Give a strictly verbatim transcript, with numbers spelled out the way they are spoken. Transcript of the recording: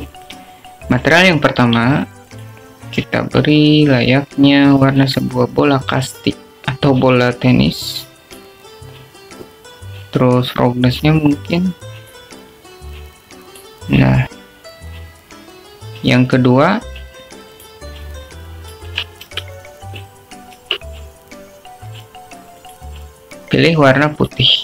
Material yang pertama, kita beri layaknya warna sebuah bola kastik atau bola tenis. Terus roughness-nya mungkin. Nah, yang kedua, pilih warna putih.